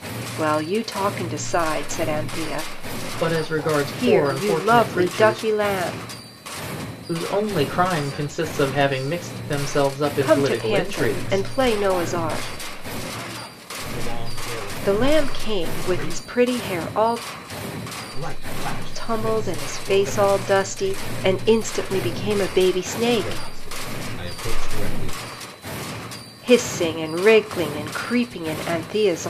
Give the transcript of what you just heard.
Well, you talk and decide, said Anthea. But as regards poor, unfortunate creatures, ducky lamb, whose only crime consists of having mixed themselves up in political intrigues, and play Noah's Ark. The lamb came, with his pretty hair all tumbled and his face all dusty, and instantly became a baby snake, hissing and wriggling and creeping in Anthea's